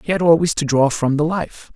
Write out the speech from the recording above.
he had always to draw from the life.